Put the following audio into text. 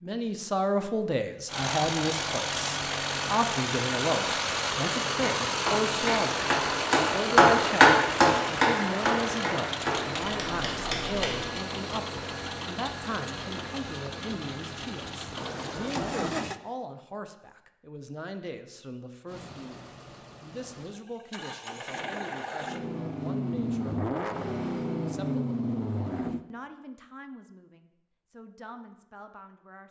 Many sorrowful days I had in this place, often getting a loaf, like a crow or a swallow. The older I chatted, the good man as he dug, my eyes the hill were pointing upward, and that time from the hunting of Indians to us. Being first all on horseback, it was 9 days from the first move. In this miserable condition, without any refreshment or one nature of except the look. Not even time was moving, so dumb and spellbound were our